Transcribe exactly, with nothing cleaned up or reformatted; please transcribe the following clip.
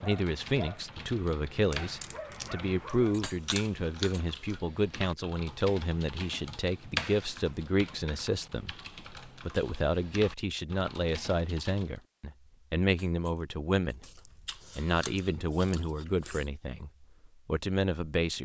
Neither is Phoenix, the tutor of Achilles, to be approved or deemed to have given his pupil good counsel when he told him that he should take the gifts of the Greeks and assist them, but that without a gift he should not lay aside his anger, and making them over to women, and not even to women who are good for anything, or to men of a baser